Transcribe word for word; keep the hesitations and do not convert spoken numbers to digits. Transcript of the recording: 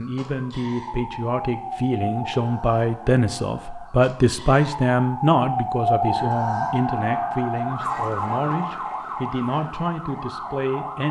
even the patriotic feeling shown by Denisov, but despises them not because of his own intellect, feelings, or knowledge. He did not try to display any